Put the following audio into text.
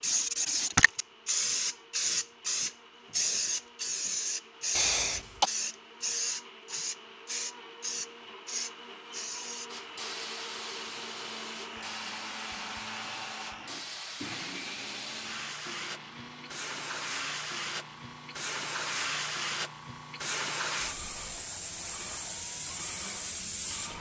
(no speech)